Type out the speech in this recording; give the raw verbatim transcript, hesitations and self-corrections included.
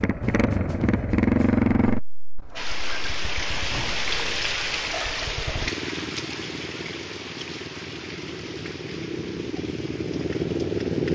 (no speech)